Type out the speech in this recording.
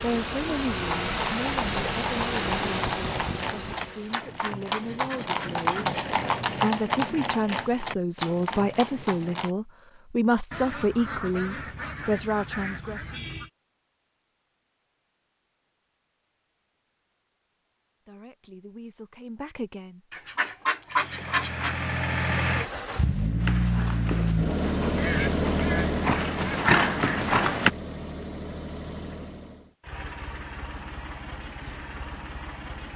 Soy una niña muy bonita, tengo 11 years old, and it seems that we live in a world of laws, and that if we transgress those laws by ever so little, we must suffer equally, whether our transgression Directly the weasel came back again.